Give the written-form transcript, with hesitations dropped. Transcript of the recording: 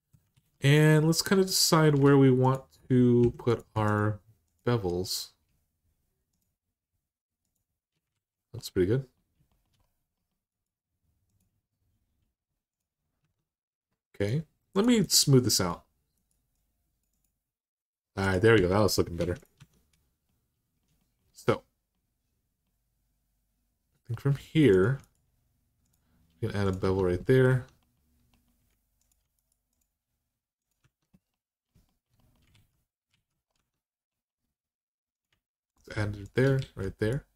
And let's kind of decide where we want to put our bevels. That's pretty good. Okay, let me smooth this out. All right, there we go. That was looking better. So, I think from here, we can add a bevel right there. Let's add it there, right there.